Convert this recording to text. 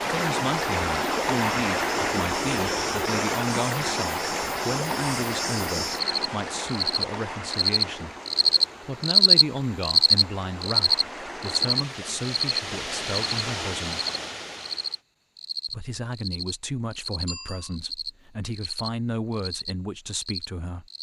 James Monkey had, or indeed, it might be, that Lady Ongar herself, when her anger was over, might sue for a reconciliation. But now Lady Ongar, in blind wrath, determined that Sophie should be expelled from her bosom. But his agony was too much for him at present, and he could find no words in which to speak to her.